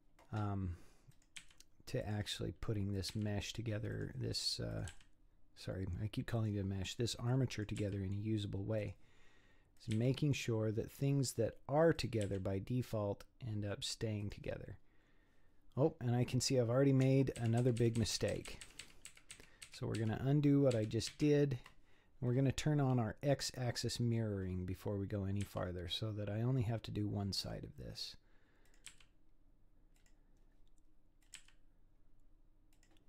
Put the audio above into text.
to actually putting this mesh together, this, sorry, I keep calling it a mesh, this armature together in a usable way. It's making sure that things that are together by default end up staying together. Oh, and I can see I've already made another big mistake. So we're going to undo what I just did. We're going to turn on our x-axis mirroring before we go any farther so that I only have to do one side of this.